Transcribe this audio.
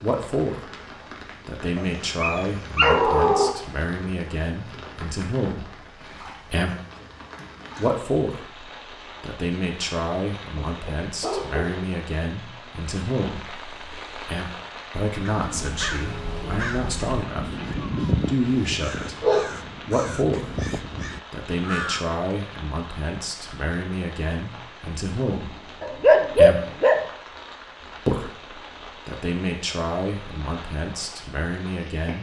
What for? That they may try in their prince to marry me again, and to whom? What for? That they may try in one pence to marry me again, and to whom? But I cannot, said she. I am not strong enough. Do you shut it. What for? That they may try in one pence to marry me again, and to whom? That they may try in one pence to marry me again,